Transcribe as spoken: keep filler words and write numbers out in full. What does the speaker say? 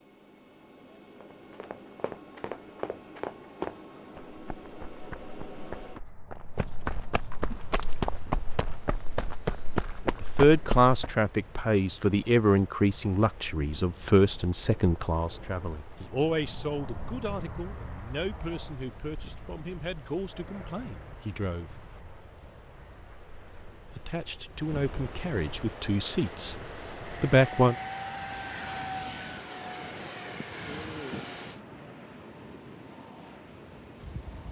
Third-class traffic pays for the ever-increasing luxuries of first- and second-class travelling. He always sold a good article, and no person who purchased from him had cause to complain. He drove attached to an open carriage with two seats. The back one